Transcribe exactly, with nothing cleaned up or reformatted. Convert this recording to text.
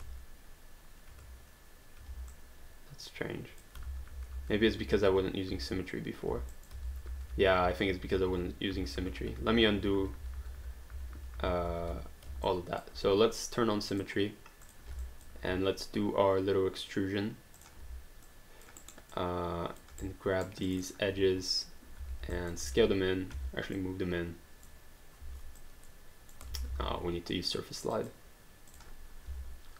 That's strange. Maybe it's because I wasn't using symmetry before. Yeah, I think it's because I wasn't using symmetry. Let me undo uh, all of that. So let's turn on symmetry and let's do our little extrusion uh, and grab these edges and scale them in, actually move them in. Uh, we need to use surface slide.